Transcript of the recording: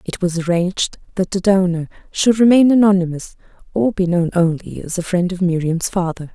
It was arranged that the donor should remain anonymous or be known only as a friend of Miriam's father.